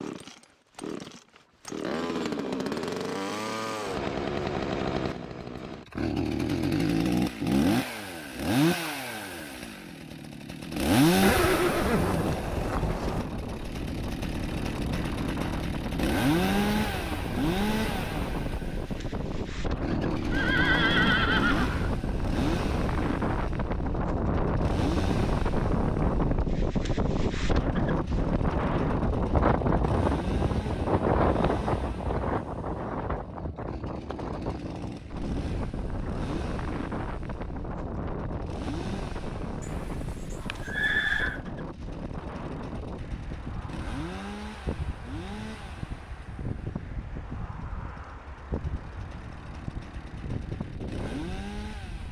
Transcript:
(no speech)